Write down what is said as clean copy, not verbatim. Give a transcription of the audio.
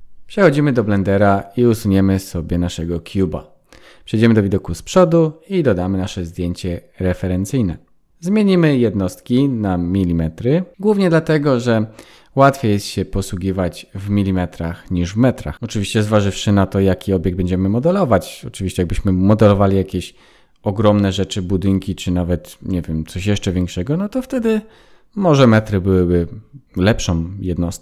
Przechodzimy do Blendera i usuniemy sobie naszego cube'a. Przejdziemy do widoku z przodu i dodamy nasze zdjęcie referencyjne. Zmienimy jednostki na milimetry, głównie dlatego, że łatwiej jest się posługiwać w milimetrach niż w metrach. Oczywiście zważywszy na to, jaki obiekt będziemy modelować. Oczywiście jakbyśmy modelowali jakieś ogromne rzeczy, budynki, czy nawet, nie wiem, coś jeszcze większego, no to wtedy może metry byłyby lepszą jednostką.